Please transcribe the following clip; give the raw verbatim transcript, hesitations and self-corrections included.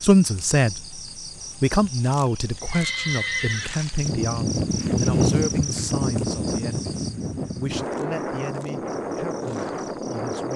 Sun Tzu said, "We come now to the question of encamping the army and observing signs of the enemy. We should let the enemy help them on his way."